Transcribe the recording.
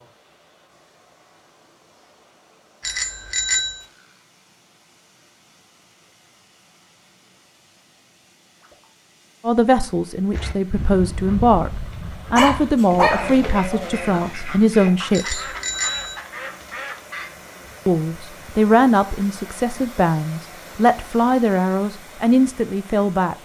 Are the vessels in which they proposed to embark, and offered them all a free passage to France in his own ships. Wolves, they ran up in successive bounds, let fly their arrows, and instantly fell back,